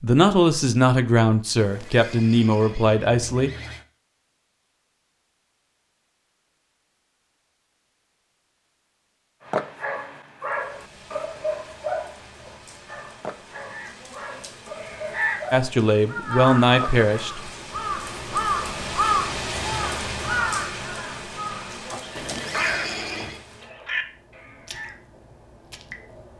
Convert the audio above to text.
"The Nautilus is not aground, sir," Captain Nemo replied icily. Astrolabe well nigh perished.